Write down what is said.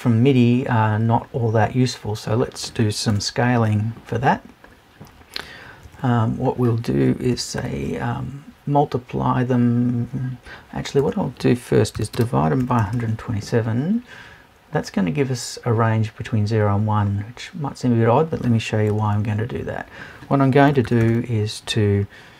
from MIDI are not all that useful, so let's do some scaling for that. What we'll do is say multiply them. Actually, what I'll do first is divide them by 127. That's going to give us a range between 0 and 1, which might seem a bit odd, but let me show you why I'm going to do that. What I'm going to do is to